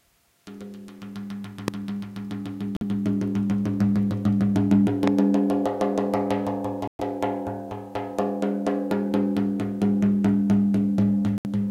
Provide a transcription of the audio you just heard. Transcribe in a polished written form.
(no speech)